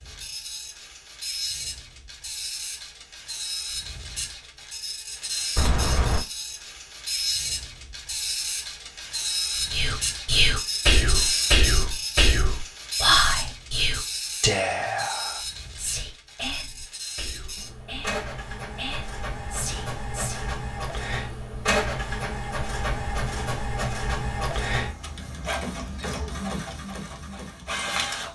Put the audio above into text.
(no speech)